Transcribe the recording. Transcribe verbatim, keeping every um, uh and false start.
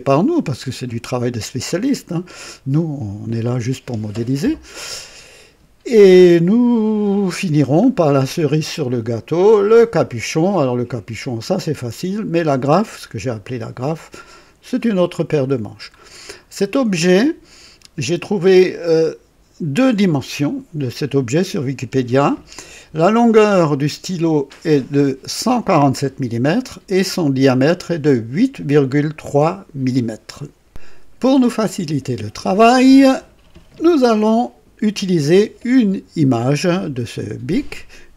par nous, parce que c'est du travail des spécialistes. Hein. Nous, on est là juste pour modéliser. Et nous finirons par la cerise sur le gâteau, le capuchon. Alors le capuchon, ça c'est facile, mais la graffe, ce que j'ai appelé la graffe, c'est une autre paire de manches. Cet objet, j'ai trouvé euh, deux dimensions de cet objet sur Wikipédia. La longueur du stylo est de cent quarante-sept millimètres et son diamètre est de huit virgule trois millimètres. Pour nous faciliter le travail, nous allons utiliser une image de ce bic